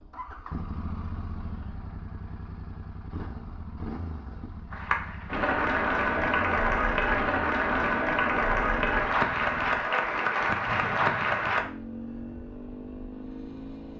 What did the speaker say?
(no speech)